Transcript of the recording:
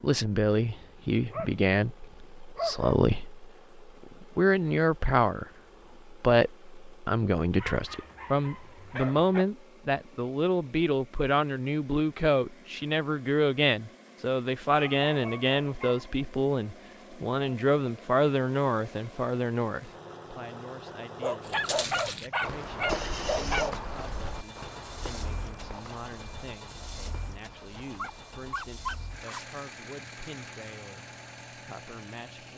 "Listen, Billy," he began, slowly. "We're in your power, but I'm going to trust you." From the moment that the little beetle put on her new blue coat, she never grew again. So they fought again and again with those people, and won and drove them farther north and farther north. Applied Norse ideas of decoration, and used processes in making some modern things they can actually use. For instance, a carved wood pin tray or copper match